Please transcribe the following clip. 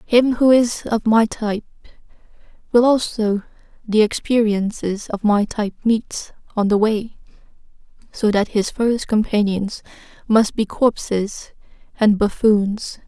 Him who is of my type will also the experiences of my type meet on the way, so that his first companions must be corpses and buffoons